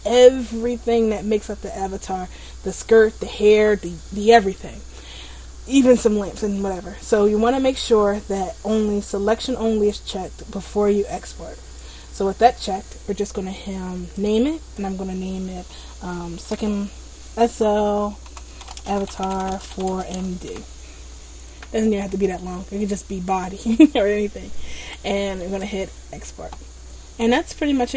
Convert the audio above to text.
everything that makes up the avatar. The skirt, the hair, the everything. Even some lamps and whatever. So you want to make sure that selection only is checked before you export. So with that checked, we're just going to name it, and I'm going to name it Second SL Avatar 4MD. Doesn't even have to be that long. It can just be body or anything. And we're going to hit export. And that's pretty much it.